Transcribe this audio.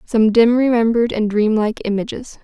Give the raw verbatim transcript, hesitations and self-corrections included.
Some dim remembered and dreamlike images.